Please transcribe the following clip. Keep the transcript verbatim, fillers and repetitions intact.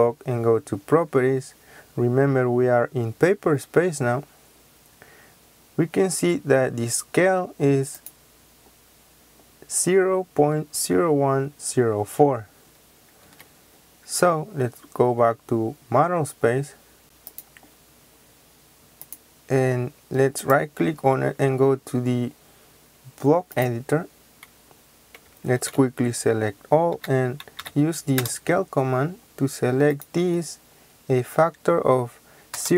and go to properties. Remember, we are in paper space now. We can see that the scale is zero point zero one zero four. So let's go back to model space and let's right click on it and go to the block editor. Let's quickly select all and use the scale command to select this a factor of